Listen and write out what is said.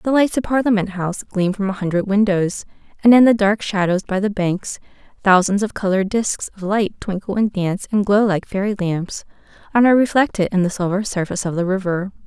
The lights of Parliament House gleam from 100 windows, and in the dark shadows by the banks, thousands of colored discs of light twinkle and dance and glow like fairy lamps, and are reflected in the silver surface of the river.